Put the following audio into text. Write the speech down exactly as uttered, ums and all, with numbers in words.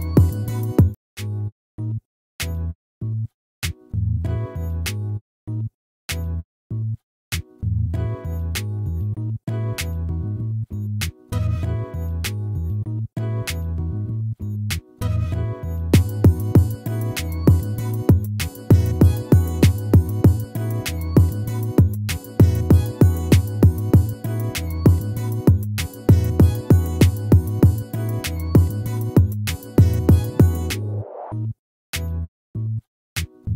(no speech)